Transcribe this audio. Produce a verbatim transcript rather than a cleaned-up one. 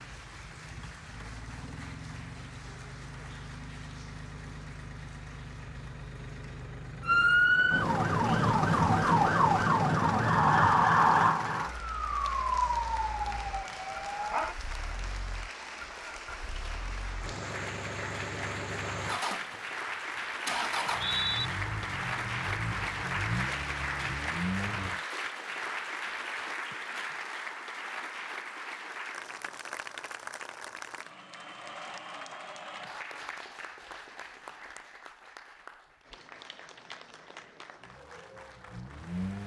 (no speech)